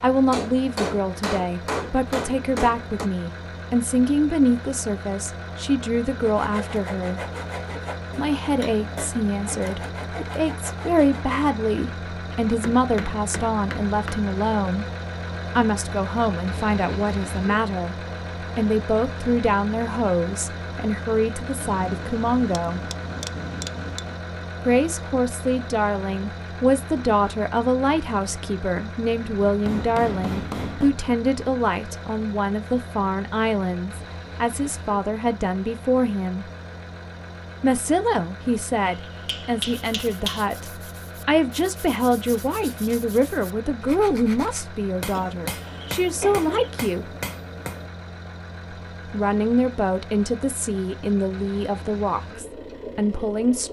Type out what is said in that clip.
I will not leave the girl today, but will take her back with me." And sinking beneath the surface, she drew the girl after her. "My head aches," he answered. "It aches very badly." And his mother passed on and left him alone. "I must go home and find out what is the matter." And they both threw down their hoes and hurried to the side of Kumongo. Grace Horsley Darling was the daughter of a lighthouse keeper named William Darling, who tended a light on one of the Farne Islands, as his father had done before him. "Masilo," he said, as he entered the hut, "I have just beheld your wife near the river with a girl who must be your daughter. She is so like you." Running their boat into the sea in the lee of the rocks, and pulling